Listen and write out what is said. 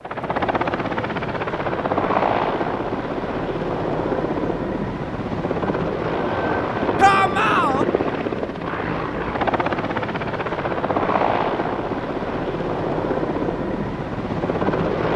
(no speech)